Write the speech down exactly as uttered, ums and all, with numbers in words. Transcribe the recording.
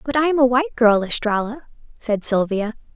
"But I am a white girl, Estralla," said Sylvia.